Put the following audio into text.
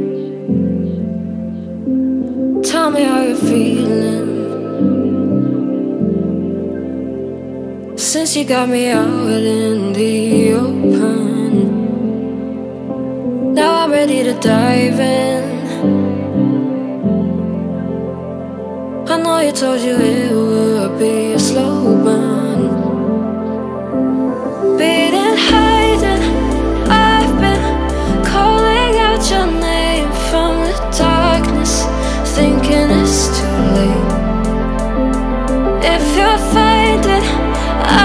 Tell me how you're feeling since you got me out in the open. Now I'm ready to dive in. I know you told you it would be a slow burn. Beating, hiding, I've been calling out your name from the darkness, thinking it's too late. If you're finding